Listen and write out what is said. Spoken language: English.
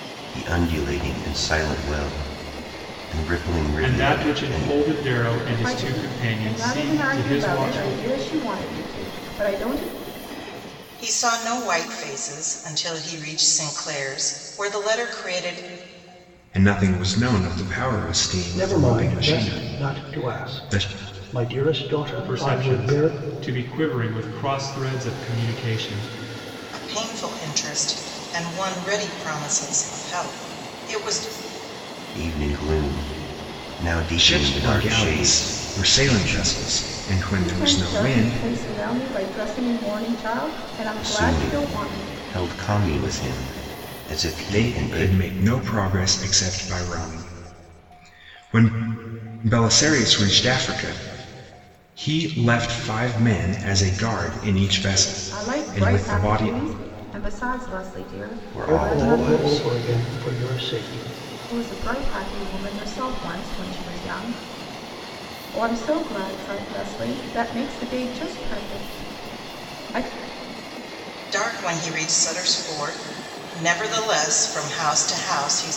the undulating and silent well, and rippling rivulet. And that which enfolded Darrow and his two companions seemed to his watchful. He saw no white faces until he reached Sinclair's, where the letter created. And nothing was known of the power of steam. Never mind, best not to ask. My dearest daughter, perceptions to be quivering with cross threads of communication. A painful interest, and one ready promises of help. It was evening gloom, now deep ships without galleys, or sailing vessels, and when there was no wind, held commune with him, as if he could make no progress except by rowing. When Belisarius reached Africa, he left 5 men as a guard in each vessel, and with the body. And besides, Leslie dear, we're all over again for your sake. Who was a bright, happy woman herself once when she was young. Oh, I'm so glad, sighed Leslie. That makes the day just perfect. Dark when he reached Sutter's Fort. Nevertheless, from house to house he